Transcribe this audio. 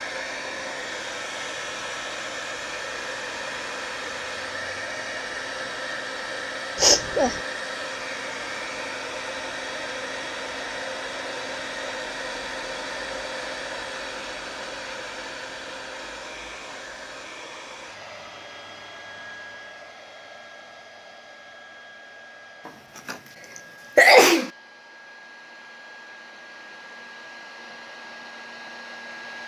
(no speech)